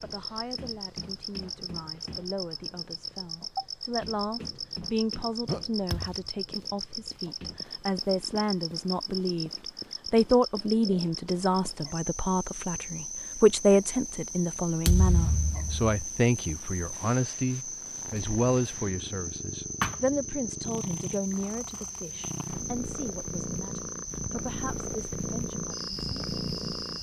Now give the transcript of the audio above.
But the higher the lad continued to rise, the lower the others fell, till at last, being puzzled to know how to take him off his feet, as their slander was not believed, they thought of leading him to disaster by the path of flattery, which they attempted in the following manner. So I thank you for your honesty, as well as for your services. Then the prince told him to go nearer to the fish, and see what was the matter, for perhaps this adventure might be saved.